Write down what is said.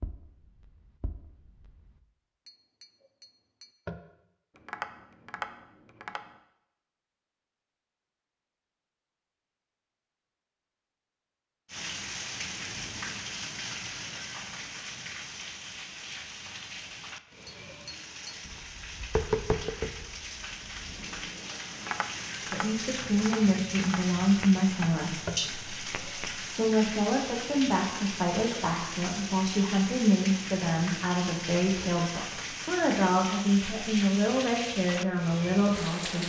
Use the cream and whisk it belong to Marcella. So Marcella took them back to Fido's basket while she hunted names for them out of a fairy tale book. For a dog had been put in the little red chair around a little house with